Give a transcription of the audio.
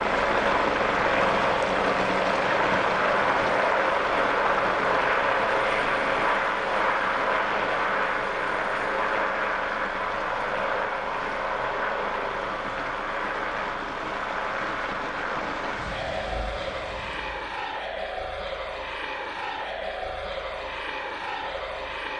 (no speech)